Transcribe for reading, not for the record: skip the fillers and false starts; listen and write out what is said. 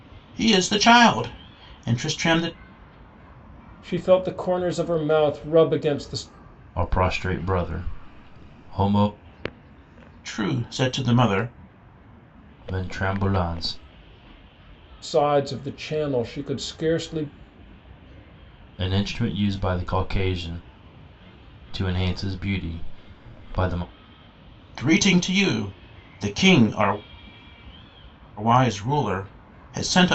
He is the child. And Tristram She felt the corners of her mouth rub against our prostrate brother. Homo. True, said to the mother. Ventrambulans. Sides of the channel she could scarcely. An instrument used by the Caucasian to enhance his beauty. By the. Greeting to you. The king, our wise ruler, has sent